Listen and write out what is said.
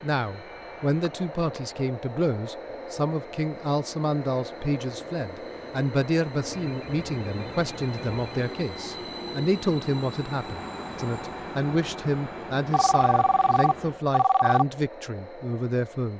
Now, when the two parties came to blows, some of King Al-Samandal's pages fled, and Badr Basim, meeting them, questioned them of their case, and they told him what had happened, and wished him and his sire length of life and victory over their foe.